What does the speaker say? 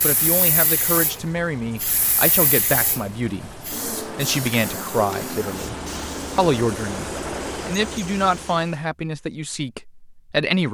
but if you only have the courage to marry me, I shall get back my beauty." And she began to cry bitterly. Follow your dream, and if you do not find the happiness that you seek, at any rate,